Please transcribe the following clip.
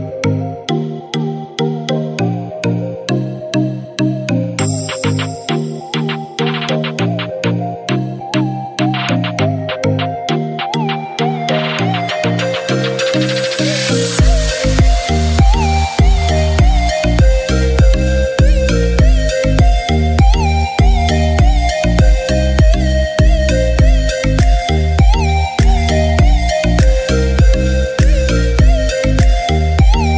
(no speech)